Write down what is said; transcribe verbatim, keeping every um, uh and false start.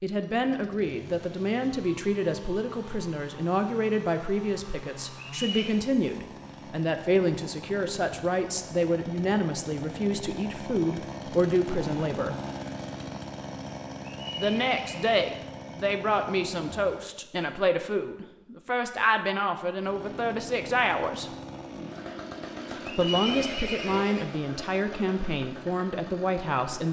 It had been agreed that the demand to be treated as political prisoners inaugurated by previous pickets should be continued, and that failing to secure such rights, they would unanimously refuse to eat food or do prison labor. The next day, they brought me some toast and a plate of food, the first I'd been offered in over thirty-six hours. The longest picket line of the entire campaign formed at the White House in